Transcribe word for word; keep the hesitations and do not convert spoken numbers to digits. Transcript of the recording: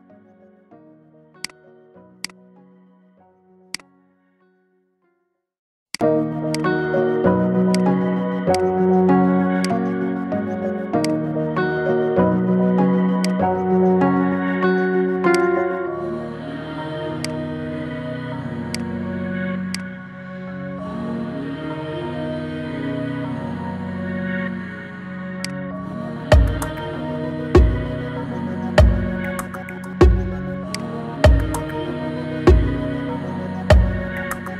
(no speech)